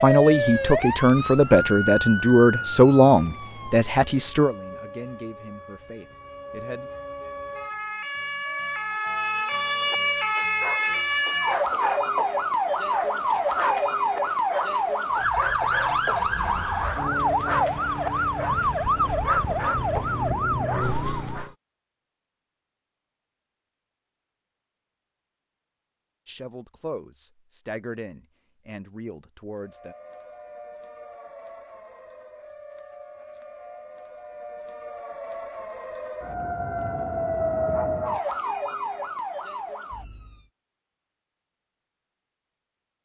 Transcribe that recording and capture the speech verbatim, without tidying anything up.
Finally he took a turn for the better that endured so long that Hattie Sterling again gave him her faith. It had disheveled clothes, staggered in, and reeled towards them.